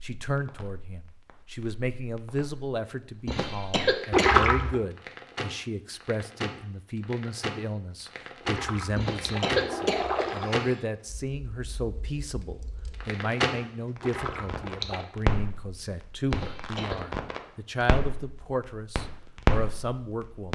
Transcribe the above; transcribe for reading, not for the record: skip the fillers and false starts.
She turned toward him. She was making a visible effort to be calm and very good, as she expressed it in the feebleness of illness, which resembles infancy, in order that, seeing her so peaceable, they might make no difficulty about bringing Cosette to her. The child of the portress or of some workwoman